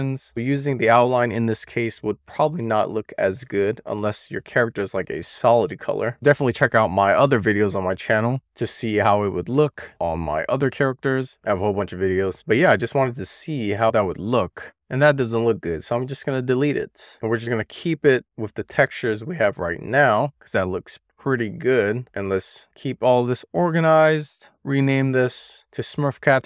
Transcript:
Using the outline in this case would probably not look as good unless your character is like a solid color. Definitely check out my other videos on my channel to see how it would look on my other characters. I have a whole bunch of videos, but yeah, I just wanted to see how that would look. And that doesn't look good, so I'm just going to delete it. And we're just going to keep it with the textures we have right now, because that looks pretty good. And let's keep all this organized. Rename this to Smurfcat